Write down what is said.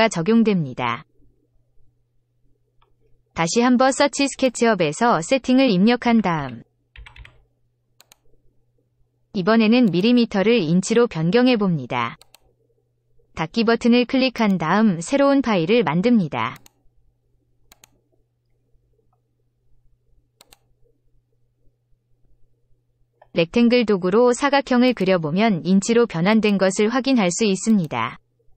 적용됩니다. 다시 한번 서치 스케치업에서 세팅을 입력한 다음 이번에는 밀리미터를 인치로 변경해 봅니다. 닫기 버튼을 클릭한 다음 새로운 파일을 만듭니다. 렉탱글 도구로 사각형을 그려보면 인치로 변환된 것을 확인할 수 있습니다.